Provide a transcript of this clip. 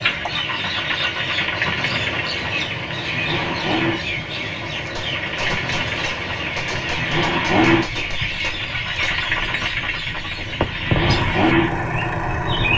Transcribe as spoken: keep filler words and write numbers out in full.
(no speech)